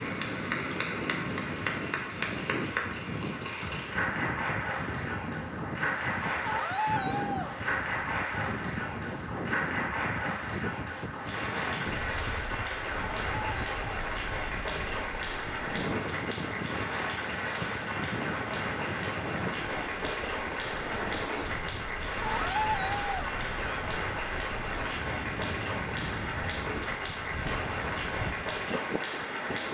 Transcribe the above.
(no speech)